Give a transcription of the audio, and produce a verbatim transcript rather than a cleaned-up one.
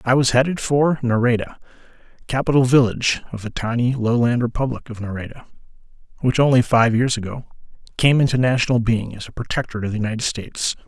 I was headed for Nareda, capital village of the tiny lowland republic of Nareda, which only five years ago came into national being as a protectorate of the United States